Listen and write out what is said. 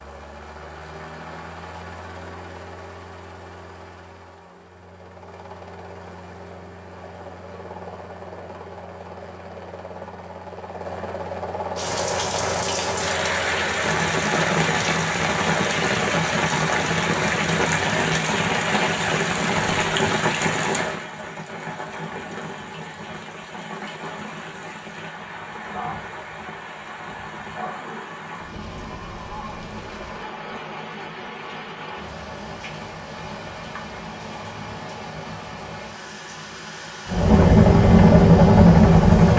(no speech)